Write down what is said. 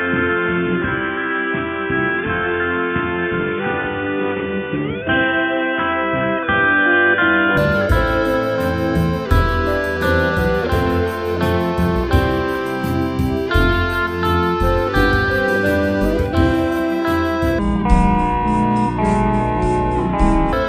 (no speech)